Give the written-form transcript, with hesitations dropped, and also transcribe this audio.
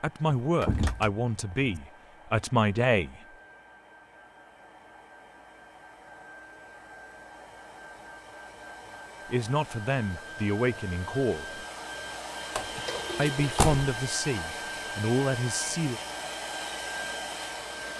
At my work, I want to be. At my day. Is not for them the awakening call. I be fond of the sea, and all that is sea.